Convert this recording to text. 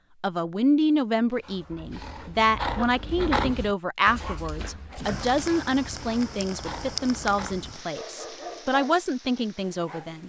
of a windy November evening that, when I came to think it over afterwards, a dozen unexplained things would fit themselves into place. But I wasn't thinking things over then.